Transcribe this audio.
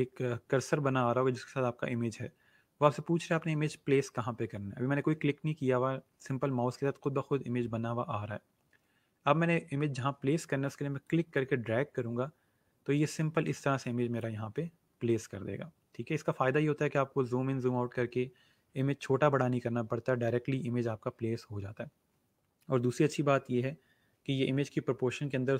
एक कर्सर बना आ रहा होगा जिसके साथ आपका इमेज है, वो आपसे पूछ रहा है अपनी इमेज प्लेस कहाँ पे करना है। अभी मैंने कोई क्लिक नहीं किया हुआ, सिंपल माउस के साथ खुद ब खुद इमेज बना हुआ आ रहा है। अब मैंने इमेज जहाँ प्लेस करना है उसके लिए मैं क्लिक करके ड्रैग करूँगा तो ये सिंपल इस तरह से इमेज मेरा यहाँ पे प्लेस कर देगा। ठीक है, इसका फ़ायदा ये होता है कि आपको जूम इन जूम आउट करके इमेज छोटा बड़ा नहीं करना पड़ता, डायरेक्टली इमेज आपका प्लेस हो जाता है। और दूसरी अच्छी बात ये है कि ये इमेज की प्रोपोर्शन के अंदर